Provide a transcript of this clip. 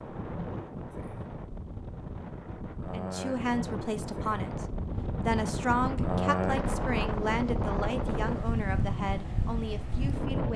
And 2 hands were placed upon it. Then a strong, cap-like spring landed the lithe young owner of the head only a few feet away.